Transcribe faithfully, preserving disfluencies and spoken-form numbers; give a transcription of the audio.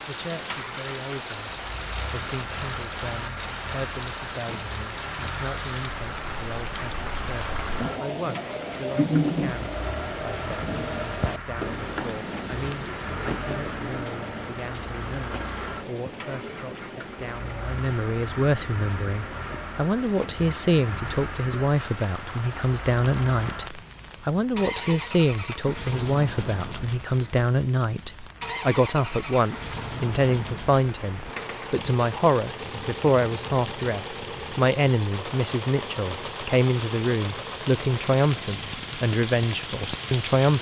The church is very old though, has been tumbled down, heard the little bells ring, and smelt the incense of the old Catholic church. "I won't till I can scan," I said, and sat down on the floor. I mean I do not know and began to remember, or what first clock set down in my memory as worth remembering. I wonder what he is seeing to talk to his wife about when he comes down at night. I wonder what he is seeing to talk to his wife about when he comes down at night. I got up at once, intending to find him, but to my horror, before I was half dressed, my enemy, Missus Mitchell, came into the room, looking triumphant and revengeful.